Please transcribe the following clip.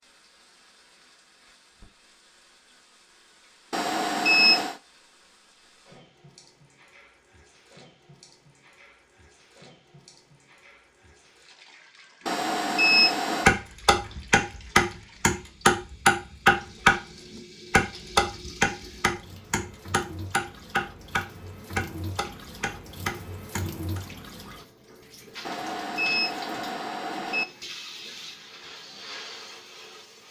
(no speech)